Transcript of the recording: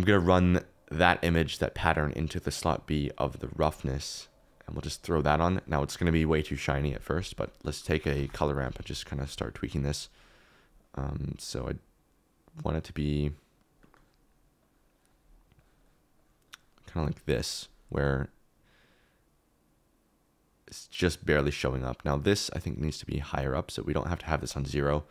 I'm going to run that image, that pattern, into the slot B of the roughness. And we'll just throw that on. Now it's going to be way too shiny at first, but let's take a color ramp and just kind of start tweaking this. So I want it to be kind of like this, where it's just barely showing up. Now this, I think, needs to be higher up, so we don't have to have this on 0.